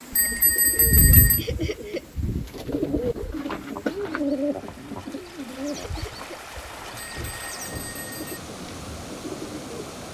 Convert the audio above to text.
(no speech)